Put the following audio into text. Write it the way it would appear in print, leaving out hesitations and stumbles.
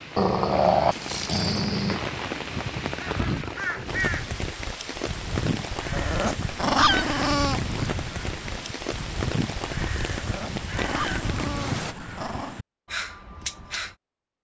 (no speech)